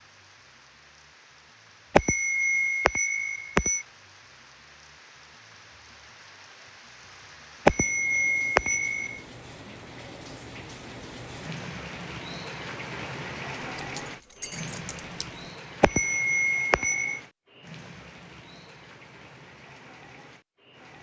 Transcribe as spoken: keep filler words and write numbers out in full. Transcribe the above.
(no speech)